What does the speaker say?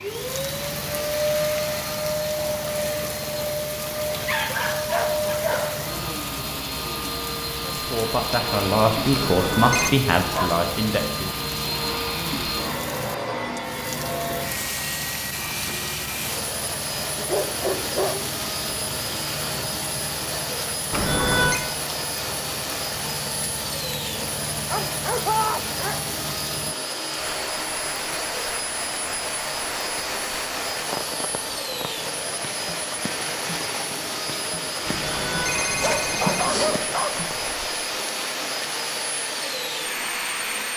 Let's hope that our last recourse must be had for life indebted.